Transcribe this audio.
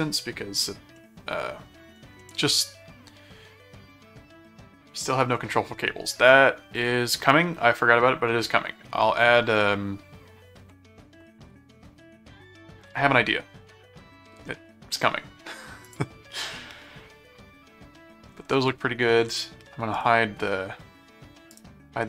because just still have no control for cables. That is coming. I forgot about it, but it is coming. I'll add... I have an idea. It's coming. But those look pretty good. I'm gonna hide the